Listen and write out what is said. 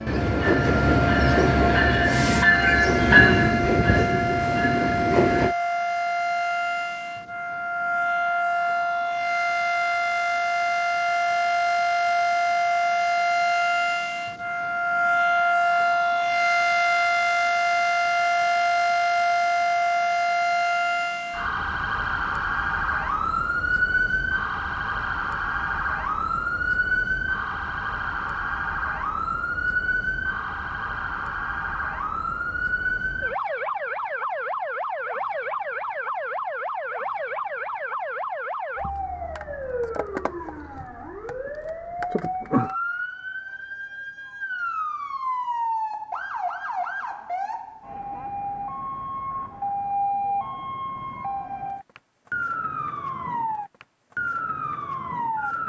(no speech)